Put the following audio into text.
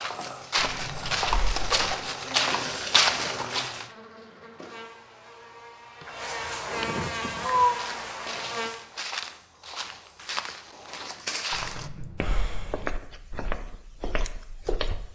(no speech)